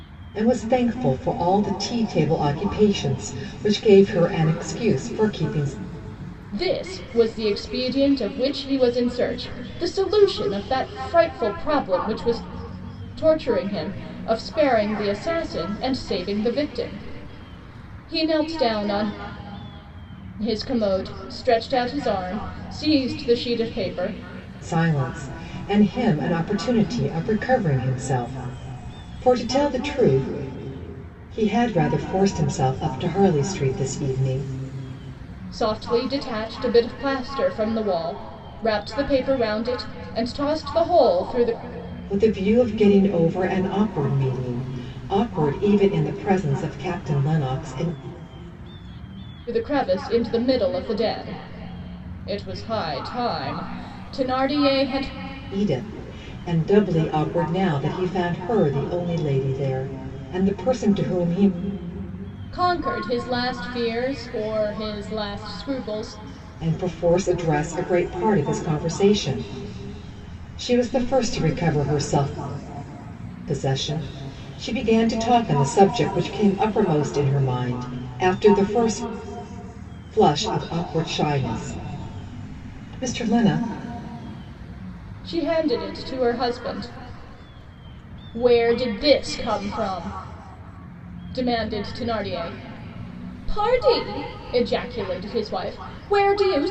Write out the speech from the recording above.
and was thankful for all the tea-table occupations, which gave her an excuse for keeping. This was the expedient of which he was in search, the solution of that frightful problem which was torturing him, of sparing the assassin and saving the victim. He knelt down on his commode, stretched out his arm, seized the sheet of paper. Silence, and him an opportunity of recovering himself. For to tell the truth, he had rather forced himself up to Harley Street this evening. Softly detached a bit of plaster from the wall, wrapped the paper round it, and tossed the whole through the... with the view of getting over an awkward meeting, awkward even in the presence of Captain Lennox, and through the crevice into the middle of the den. It was high time. Thénardier had... Edith, and doubly awkward now that he found her the only lady there, and the person to whom he conquered his last fears or his last scruples, and perforce address a great part of his conversation. She was the first to recover her self-possession. She began to talk on the subject which came uppermost in her mind, after the first flush of awkward shyness. Mr. Lennox. She handed it to her husband. Where did this come from? Demanded Thénardier. Pardie, ejaculated his wife. Where do you